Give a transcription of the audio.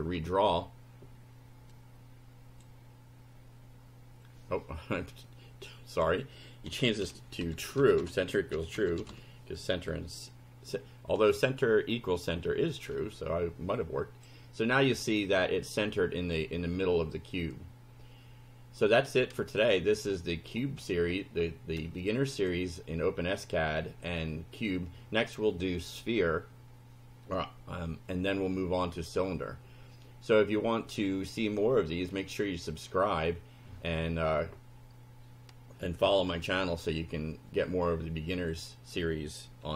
redraw. Oh, sorry. You change this to true. Center equals true, because center and although center equals center is true, so I might have worked. So now you see that it's centered in the middle of the cube. So that's it for today. This is the Cube series, the beginner series in OpenSCAD and Cube. Next we'll do Sphere, and then we'll move on to Cylinder. So if you want to see more of these, make sure you subscribe and follow my channel so you can get more of the beginners series on